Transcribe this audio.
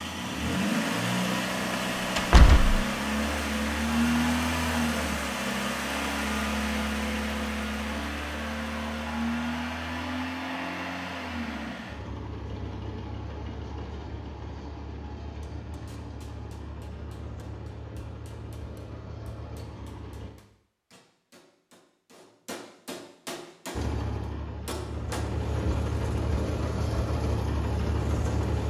(no speech)